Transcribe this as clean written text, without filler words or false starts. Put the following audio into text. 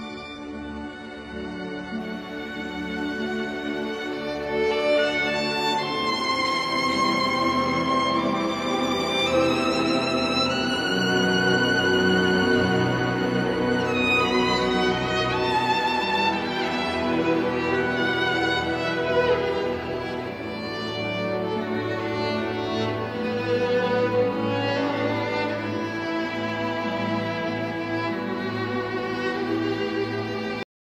(no speech)